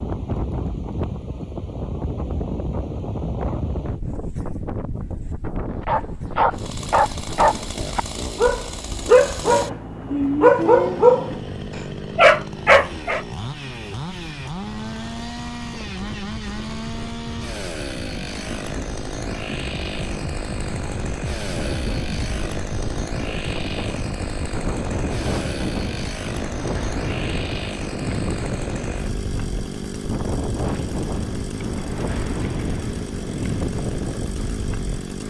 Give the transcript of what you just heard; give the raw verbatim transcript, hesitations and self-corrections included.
(no speech)